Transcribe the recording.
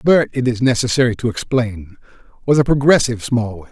But it is necessary to explain, was a progressive Smallwood.